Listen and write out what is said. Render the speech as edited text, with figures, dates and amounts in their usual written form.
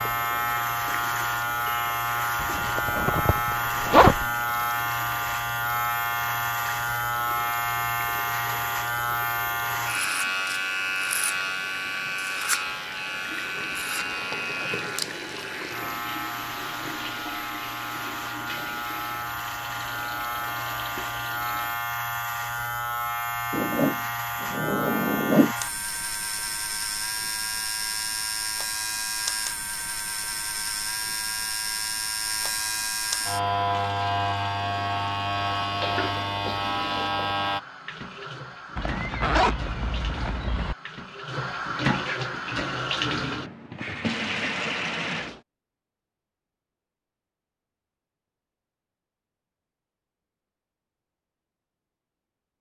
(no speech)